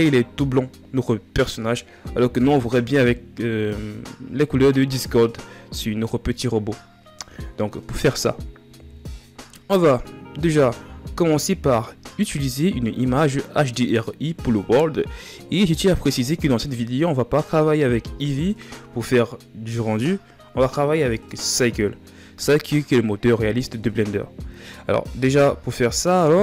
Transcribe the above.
les doublons notre personnage, alors que nous on voudrait bien avec les couleurs de Discord sur notre petit robot. Donc pour faire ça, on va déjà commencer par utiliser une image HDRI pour le World. Et je tiens à préciser que dans cette vidéo on va pas travailler avec Eevee pour faire du rendu, on va travailler avec Cycle qui est le moteur réaliste de Blender. Alors déjà pour faire ça, alors